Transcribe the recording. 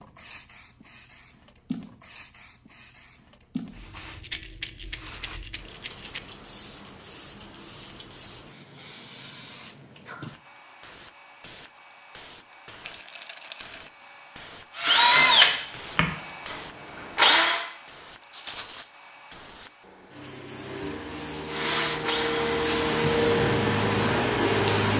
(no speech)